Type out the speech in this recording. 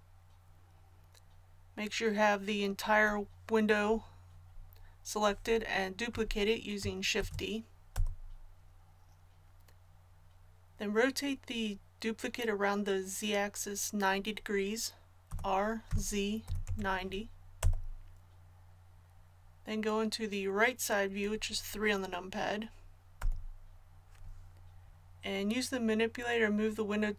Make sure you have the entire window selected and duplicate it using Shift-D. Then rotate the duplicate around the Z-axis 90 degrees, RZ90. Then go into the right side view, which is 3 on the numpad. And use the manipulator to move the window